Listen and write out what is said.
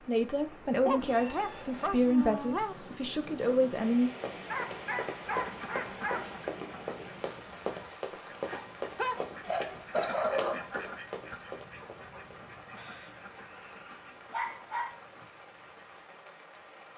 Later, when Odin carried the spear in battle, if he shook it over his enemy,